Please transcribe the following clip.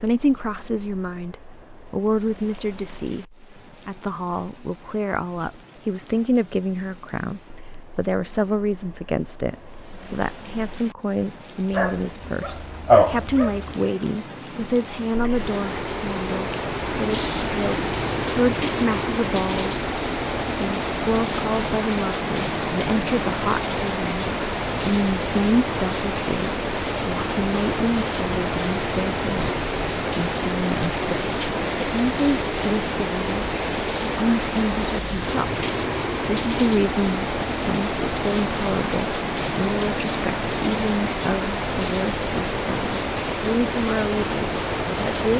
If anything crosses your mind, a word with Mr. Deci at the hall will clear all up. He was thinking of giving her a crown, but there were several reasons against it, so that handsome coin remained in his purse. Oh. Captain Lake, waiting, with his hand on the door handle, heard the smack of the balls, and the squirrel called by the marksman, and entered the hot veranda, and in the same stealthy gait, walking lightly and slowly down the staircase, and soon entered the kitchen. Answers with the letter, almost answers himself. This is the reason that some is so intolerable, in the retrospect, even of the worst of them. Really from our religion. Is that true?